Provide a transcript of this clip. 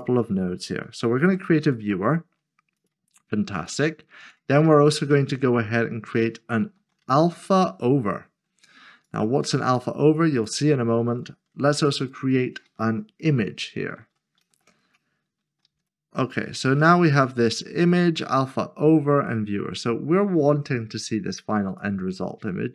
couple of nodes here. So we're going to create a viewer. Fantastic. Then we're also going to go ahead and create an alpha over. Now, what's an alpha over? You'll see in a moment. Let's also create an image here. Okay, so now we have this image, alpha over, and viewer. So we're wanting to see this final end result image.